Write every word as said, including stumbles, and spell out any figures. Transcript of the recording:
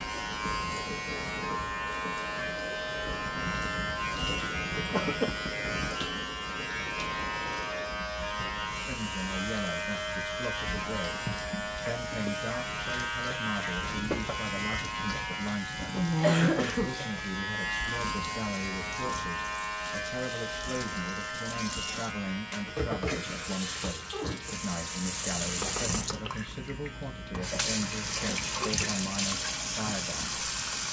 Or yellow, that's this block of the world. Then came dark clay-coloured marble used by the lighted Kingsford limestone. Unfortunately, we had explored this gallery with torches. A terrible explosion would have put an end to travelling and travellers at one spot. At night, in this gallery, the presence of a considerable quantity of dangerous gas caused by minor fire damp.